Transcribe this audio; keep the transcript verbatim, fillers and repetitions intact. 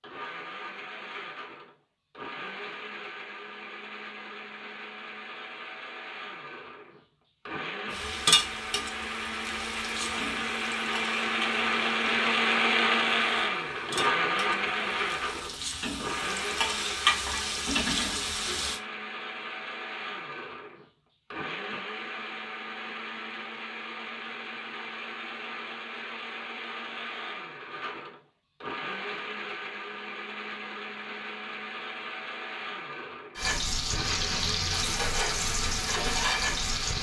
(no speech)